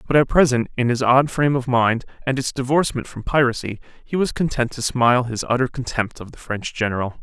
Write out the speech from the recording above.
But at present, in his odd frame of mind and its divorcement from piracy, he was content to smile his utter contempt of the French general.